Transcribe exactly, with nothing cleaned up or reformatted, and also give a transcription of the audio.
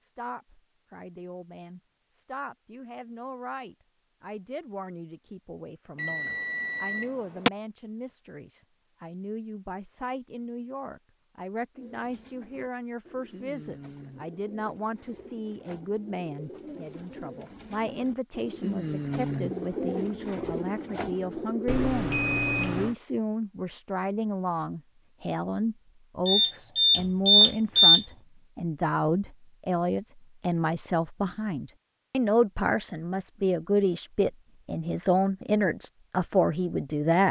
"Stop!" cried the old man. "Stop! You have no right. I did warn you to keep away from Mona. I knew of the mansion mysteries. I knew you by sight in New York. I recognized you here on your first visit. I did not want to see a good man get in trouble." My invitation was accepted with the usual alacrity of hungry men, and we soon were striding along, Helen, Oakes, and Moore in front, and Dowd, Elliot, and myself behind. I knowed Parson must be a goodish bit in his own innards afore he would do that.